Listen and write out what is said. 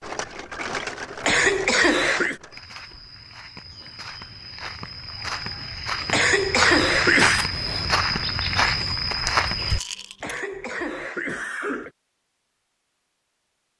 (no speech)